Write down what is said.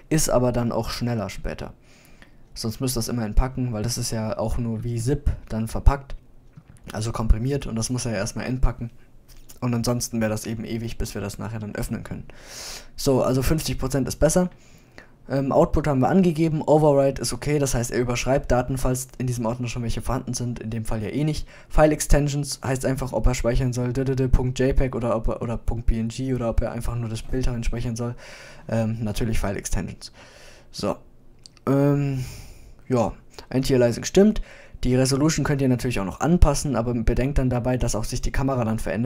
ist aber dann auch schneller später. Sonst müsst ihr das immer entpacken, weil das ist ja auch nur wie ZIP dann verpackt, also komprimiert, und das muss er ja erstmal entpacken. Und ansonsten wäre das eben ewig, bis wir das nachher dann öffnen können. So, also 50% ist besser. Output haben wir angegeben, Override ist okay, das heißt, er überschreibt Daten, falls in diesem Ordner schon welche vorhanden sind, in dem Fall ja eh nicht. File Extensions heißt einfach, ob er speichern soll .jpeg oder .png oder ob er einfach nur das Bild rein speichern soll. Natürlich File Extensions. So, ja, Anti-Aliasing stimmt. Die Resolution könnt ihr natürlich auch noch anpassen, aber bedenkt dann dabei, dass auch sich die Kamera dann verändert.